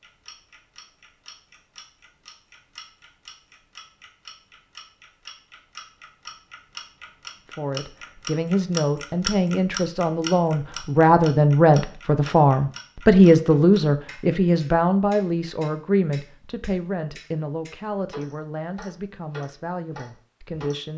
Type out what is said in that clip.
for it, giving his note and paying interest on the loan rather than rent for the farm. But he is the loser if he is bound by lease or agreement to pay rent in a locality where land has become less valuable. Conditions